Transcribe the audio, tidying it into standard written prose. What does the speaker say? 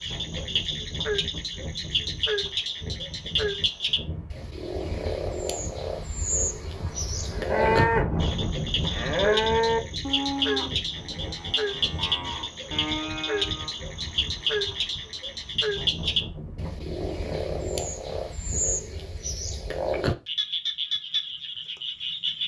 (no speech)